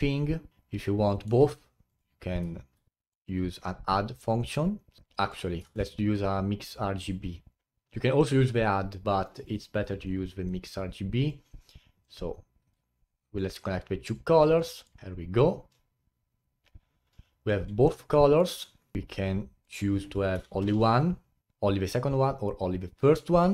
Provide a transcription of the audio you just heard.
thing. If you want both, you can use an add function. Actually, let's use a mix RGB. You can also use the add, but it's better to use the mix RGB. So let's connect the two colors. Here we go. We have both colors. We can choose to have only one, only the second one, or only the first one.